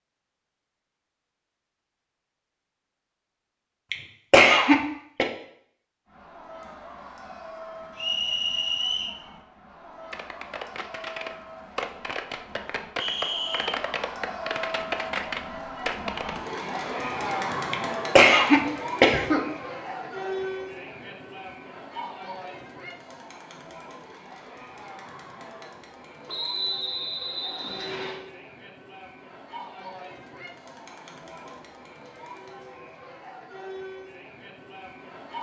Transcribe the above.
(no speech)